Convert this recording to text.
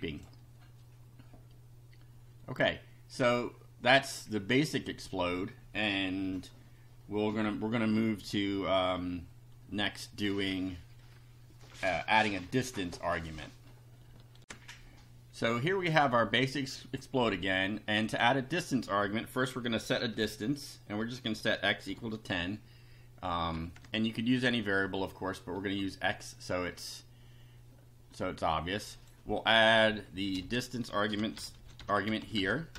Bing. Okay, so that's the basic explode, and we're gonna move to next doing adding a distance argument. So here we have our basic explode again, and to add a distance argument, first we're going to set a distance, and we're just going to set x equal to 10. And you could use any variable, of course, but we're going to use x so it's obvious. We'll add the distance argument here,